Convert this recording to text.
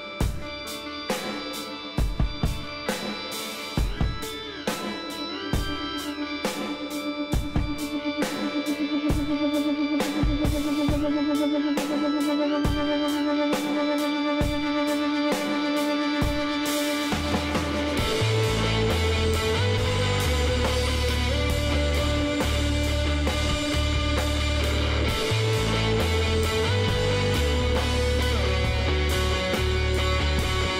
(no speech)